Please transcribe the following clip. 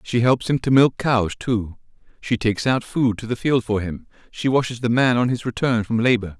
She helps him to milk cows, too. She takes out food to the field for him. She washes the man on his return from labor.